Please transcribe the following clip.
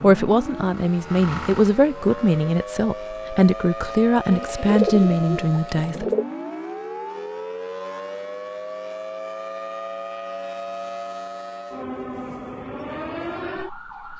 or if it wasn't Aunt Emmy's meaning, it was a very good meaning in itself, and it grew clearer and expanded in meaning during the days that